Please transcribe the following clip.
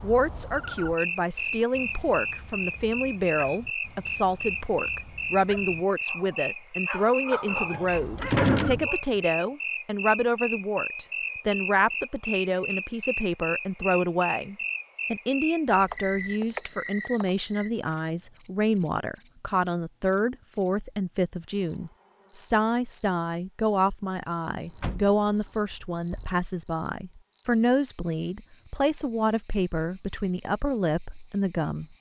Warts are cured by stealing pork from the family barrel of salted pork, rubbing the warts with it, and throwing it into the road. Take a potato and rub it over the wart. Then wrap the potato in a piece of paper and throw it away. An Indian doctor used for inflammation of the eyes rainwater, caught on the 3rd, 4th, and 5th of June. Sty, sty, go off my eye, go on the first one that passes by. For nosebleed, place a wad of paper between the upper lip and the gum.